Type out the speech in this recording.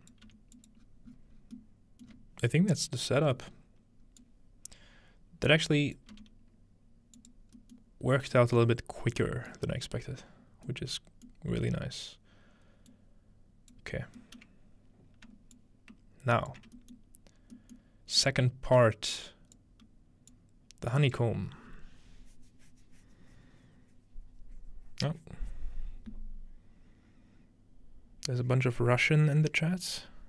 I think that's the setup. That actually worked out a little bit quicker than I expected, which is really nice. Okay. Now, second part, the honeycomb. Oh. There's a bunch of Russian in the chat.